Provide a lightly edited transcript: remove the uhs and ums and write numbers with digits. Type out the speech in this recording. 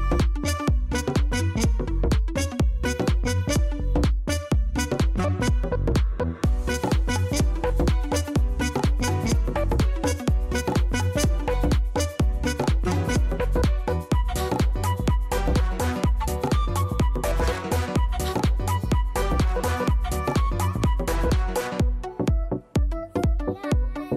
(no speech)